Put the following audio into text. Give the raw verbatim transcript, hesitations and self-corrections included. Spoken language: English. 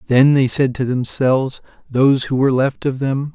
Then they said to themselves, those who were left of them,